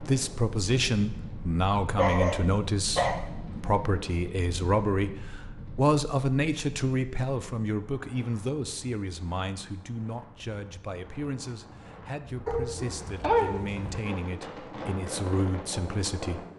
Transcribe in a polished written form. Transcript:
This proposition, now coming into notice, property is robbery, was of a nature to repel from your book even those serious minds who do not judge by appearances, had you persisted in maintaining it in its rude simplicity.